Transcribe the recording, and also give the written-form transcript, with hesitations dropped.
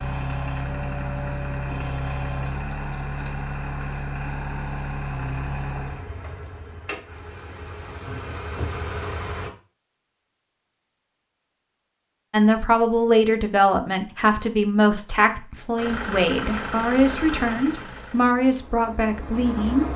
and their probable later development have to be most tactfully weighed. Marius returned. Marius brought back bleeding.